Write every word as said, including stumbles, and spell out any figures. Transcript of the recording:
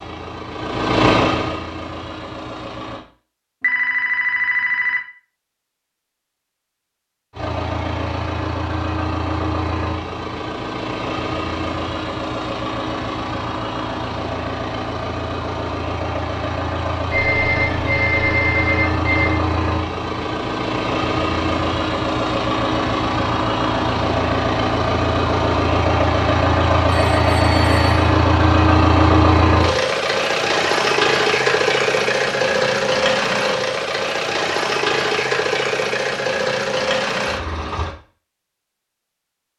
(no speech)